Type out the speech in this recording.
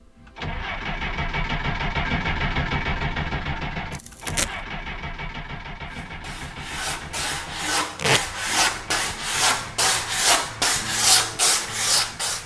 (no speech)